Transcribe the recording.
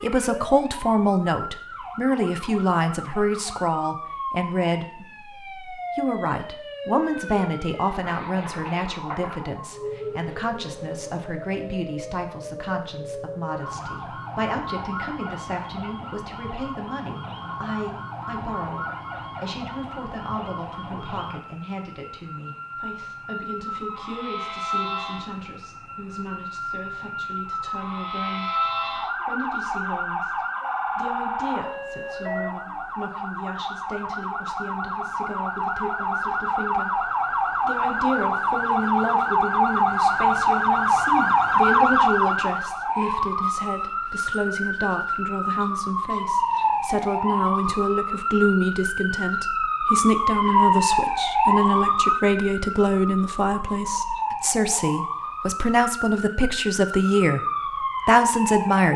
It was a cold formal note, merely a few lines of hurried scrawl, and read, "You are right. Woman's vanity often outruns her natural diffidence, and the consciousness of her great beauty stifles the conscience of modesty. My object in coming this afternoon was to repay the money I borrowed." As she drew forth an envelope from her pocket and handed it to me. Faith, I begin to feel curious to see this enchantress who has managed so effectually to turn your brain. When did you see her last? "The idea," said Sir Norman, knocking the ashes daintily off the end of his cigar with the tip of his little finger. "The idea of falling in love with a woman whose face you have never seen." The individual addressed lifted his head, disclosing a dark and rather handsome face, settled now into a look of gloomy discontent. He snicked down another switch, and an electric radiator glowed in the fireplace. Circe was pronounced one of the pictures of the year. Thousands admired